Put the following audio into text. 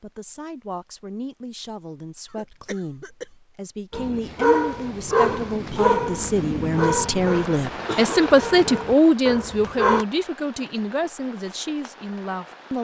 but the sidewalks were neatly shoveled and swept clean, as became the eminently respectable part of the city where Miss Terry lived. A sympathetic audience will have no difficulty in guessing that she is in love.